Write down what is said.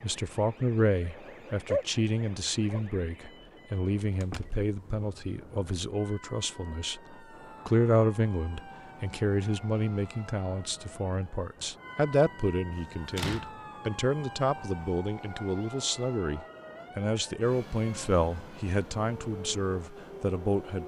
Mr. Falkner Wray, after cheating and deceiving Brake, and leaving him to pay the penalty of his over-trustfulness, cleared out of England and carried his money-making talents to foreign parts. Had that put in, he continued, and turned the top of the building into a little snuggery. And as the aeroplane fell, he had time to observe that a boat had